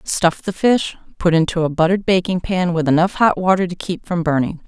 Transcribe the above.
Stuff the fish, put into a buttered baking pan with enough hot water to keep from burning.